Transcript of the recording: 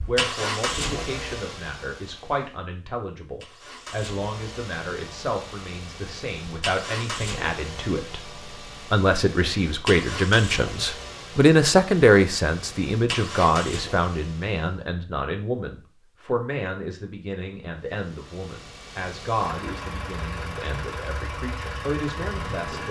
wherefore multiplication of matter is quite unintelligible, as long as the matter itself remains the same without anything added to it, unless it receives greater dimensions. But in a secondary sense, the image of God is found in man and not in woman, for man is the beginning and end of woman, as God is the beginning and end of every creature. For it is manifest